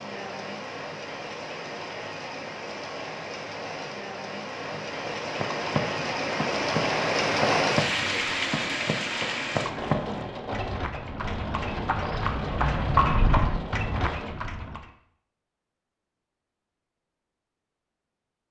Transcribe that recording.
(no speech)